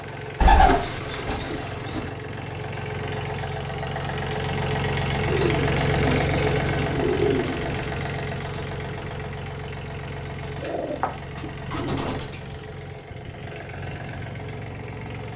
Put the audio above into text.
(no speech)